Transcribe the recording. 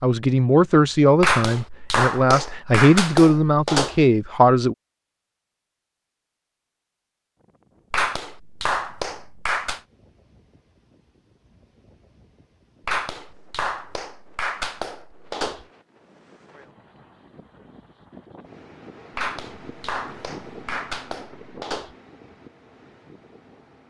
I was getting more thirsty all the time, and at last I hated to go to the mouth of the cave, hot as it was.